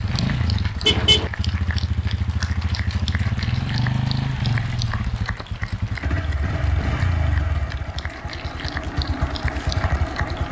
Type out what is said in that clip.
(no speech)